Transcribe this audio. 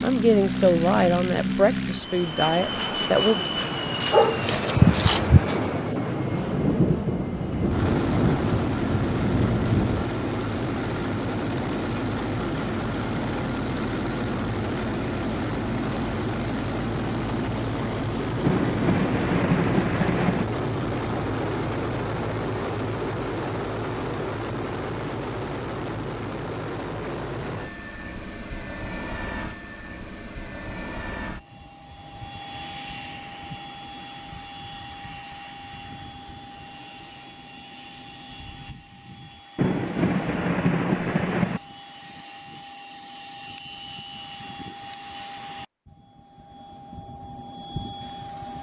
I'm getting so light on that breakfast food diet that we're...